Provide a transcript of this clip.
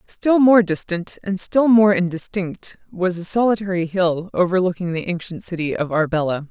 Still more distant and still more indistinct was a solitary hill overlooking the ancient city of Arbela.